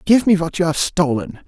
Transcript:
Give me what you have stolen.